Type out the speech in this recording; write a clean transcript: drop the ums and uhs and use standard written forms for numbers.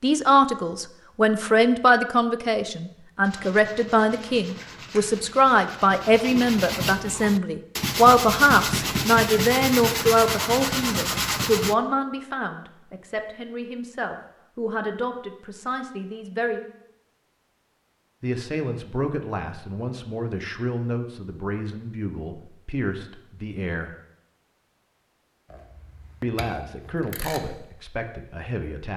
These articles, when framed by the Convocation and corrected by the King, were subscribed by every member of that assembly, while perhaps neither there nor throughout the whole kingdom could one man be found, except Henry himself, who had adopted precisely these very... The assailants broke at last, and once more the shrill notes of the brazen bugle pierced the air. 3 lads that Colonel Talbot expected a heavy attack.